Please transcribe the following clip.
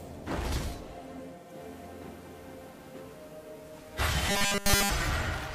(no speech)